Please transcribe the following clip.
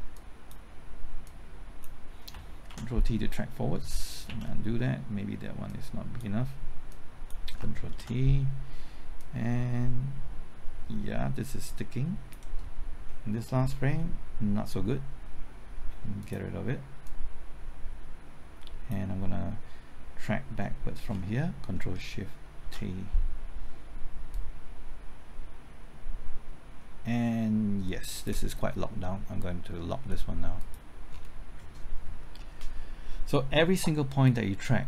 Control T to track forwards and undo that. Maybe that one is not big enough. Control T, and yeah, this is sticking. And this last frame, not so good. Get rid of it. And I'm gonna track backwards from here. Control Shift T. And yes, this is quite locked down. I'm going to lock this one now. So every single point that you track